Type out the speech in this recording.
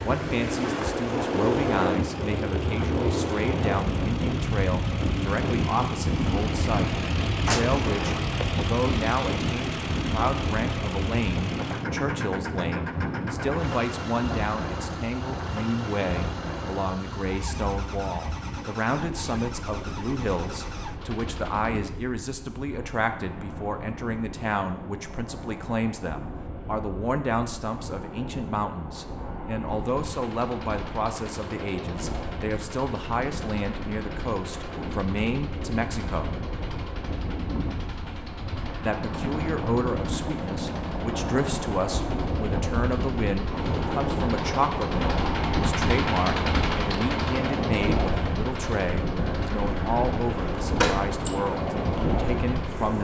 One fancies the student's roving eyes may have occasionally strayed down the Indian Trail directly opposite the old site, a trail which, although now attained to the proud rank of a lane, Churchill's Lane, still invites one down its tangled green way along the grey stone wall. The rounded summits of the Blue Hills, to which the eye is irresistibly attracted before entering the town which principally claims them, are the worn-down stumps of ancient mountains, and although so leveled by the process of the ages, they are still the highest land near the coast from Maine to Mexico. That peculiar odor of sweetness, which drifts to us with a turn of the wind, comes from a chocolate mill, whose trademark of a neat-handed maid with a little tray is known all over the civilized world, taken from the